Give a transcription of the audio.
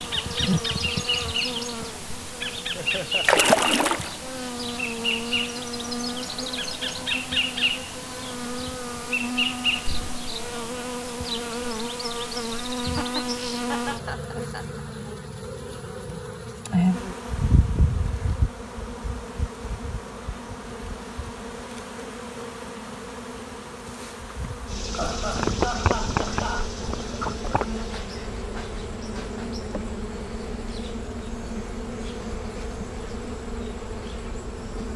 (no speech)